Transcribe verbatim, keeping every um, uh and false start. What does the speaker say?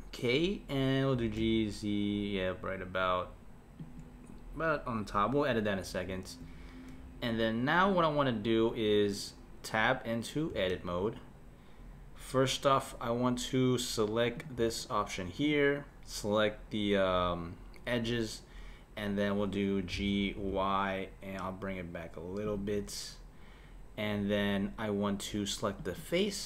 Okay, and we'll do G Z, yeah, right about, about on top. We'll edit that in a second. And then now what I want to do is tab into edit mode. First off, I want to select this option here, select the um, edges, and then we'll do G Y, and I'll bring it back a little bit. And then I want to select the face.